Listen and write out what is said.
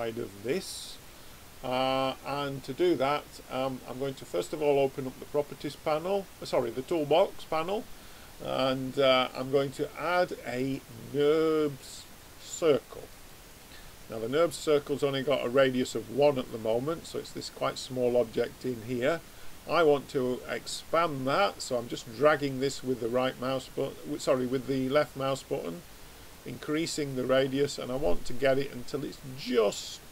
side of this. And to do that, I'm going to first of all open up the properties panel, the toolbox panel, and I'm going to add a NURBS circle. Now the NURBS circle's only got a radius of 1 at the moment, so it's this quite small object in here. I want to expand that, so I'm just dragging this with the right mouse button, with the left mouse button, increasing the radius, and I want to get it until it's just